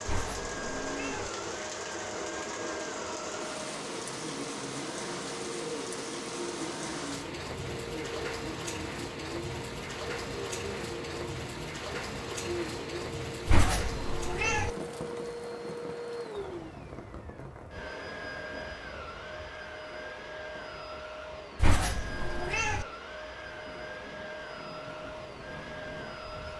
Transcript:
(no speech)